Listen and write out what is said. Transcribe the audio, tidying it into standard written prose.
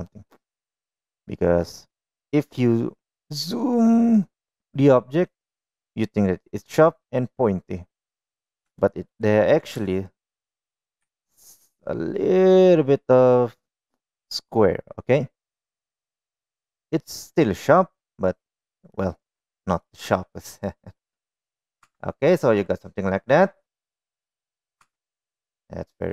something, because if you zoom the object, you think that it's sharp and pointy, but there actually a little bit of square. Okay, it's still sharp, but well, not the sharpest. Okay, so you got something like that. That's very